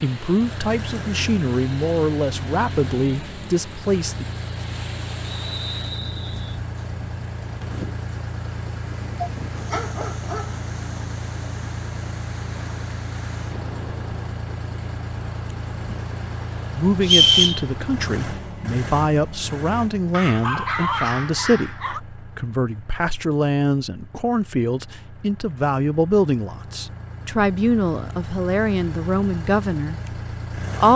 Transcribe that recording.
improved types of machinery more or less rapidly displaced the moving it into the country may buy up surrounding land and found a city, converting pasture lands and cornfields into valuable building lots. Tribunal of Hilarion the Roman governor